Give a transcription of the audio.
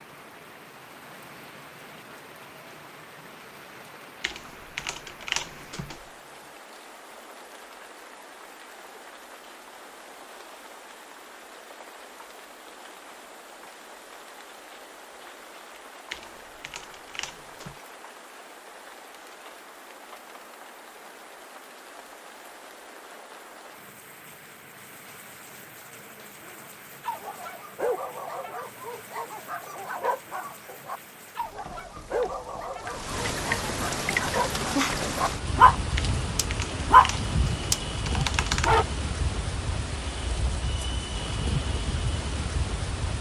(no speech)